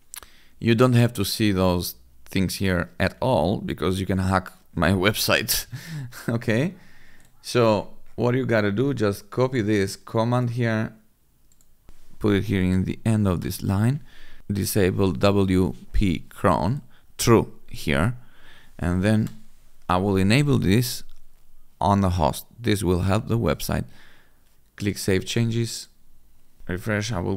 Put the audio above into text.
You don't have to see those things here at all because you can hack my website. Okay, so what you gotta do, just copy this command here, put it here in the end of this line, disable WP cron true here, and then I will enable this on the host. This will help the website. Click Save Changes, refresh. I will